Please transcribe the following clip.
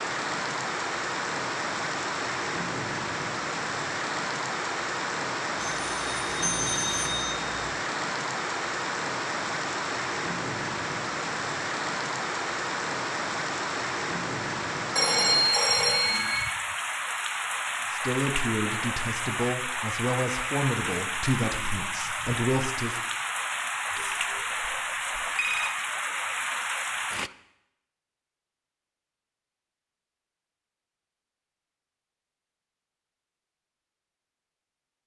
Still appeared detestable as well as formidable to that prince, and whilst his